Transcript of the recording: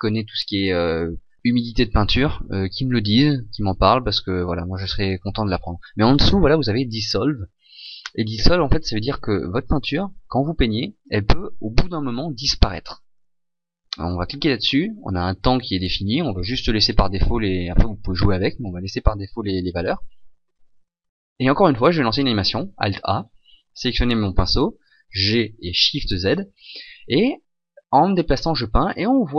connaît tout ce qui est humidité de peinture, qui me le disent, qui m'en parlent, parce que voilà, moi je serais content de l'apprendre. Mais en dessous, voilà, vous avez dissolve. Et dissolve, en fait, ça veut dire que votre peinture, quand vous peignez, elle peut, au bout d'un moment, disparaître. Alors, on va cliquer là-dessus, on a un temps qui est défini, on va juste laisser par défaut les... Après, vous pouvez jouer avec, mais on va laisser par défaut les valeurs. Et encore une fois, je vais lancer une animation, Alt A, sélectionner mon pinceau, G et Shift Z, et en me déplaçant, je peins, et on voit